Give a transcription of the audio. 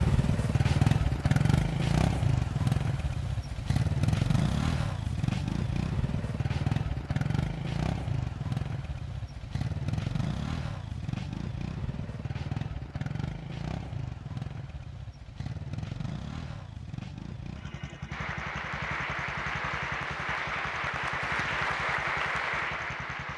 (no speech)